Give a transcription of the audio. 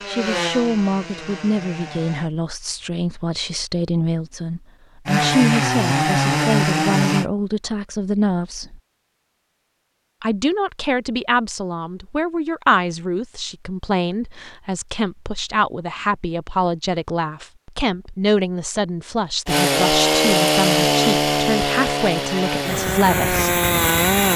She was sure Margaret would never regain her lost strength while she stayed in Railton, and she herself was afraid of one of her old attacks of the nerves. "I do not care to be Absalomed. Where were your eyes, Ruth?" she complained, as Kemp pushed out with a happy, apologetic laugh. Kemp, noting the sudden flush that had rushed to and from her cheek, turned halfway to look at Mrs. Levice.